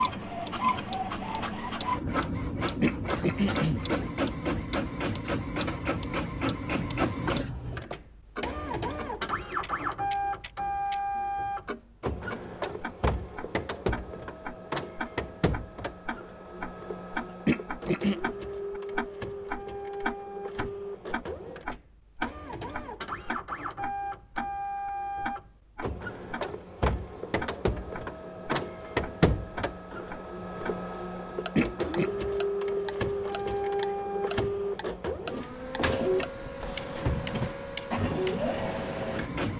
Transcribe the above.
(no speech)